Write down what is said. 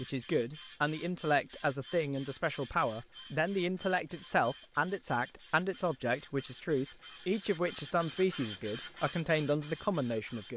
which is good, and the intellect as a thing and a special power, then the intellect itself, and its act, and its object, which is truth, each of which is some species of good, are contained under the common notion of good.